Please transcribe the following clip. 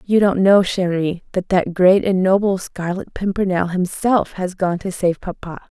You don't know, Cherie, that great and noble Scarlet Pimpernel himself has gone to save Papa.